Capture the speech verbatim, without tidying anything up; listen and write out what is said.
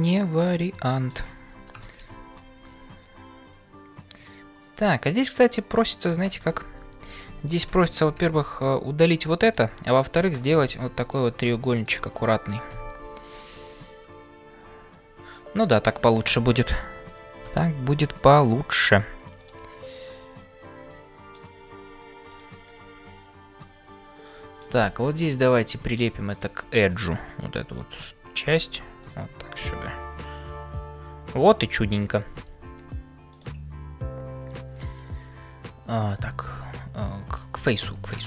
Не вариант. Так, а здесь, кстати, просится, знаете как? Здесь просится, во-первых, удалить вот это, а во-вторых, сделать вот такой вот треугольничек аккуратный. Ну да, так получше будет. Так будет получше. Так, вот здесь давайте прилепим это к эджу. Вот эту вот часть. Вот так сюда. Вот и чудненько. А, так, к, к фейсу, к фейсу.